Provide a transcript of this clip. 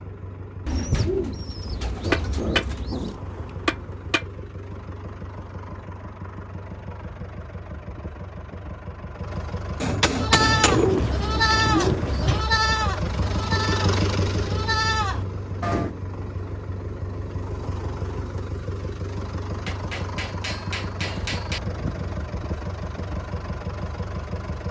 (no speech)